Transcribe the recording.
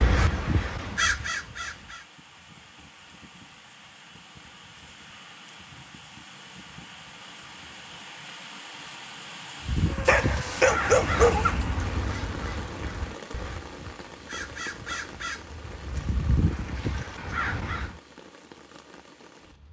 (no speech)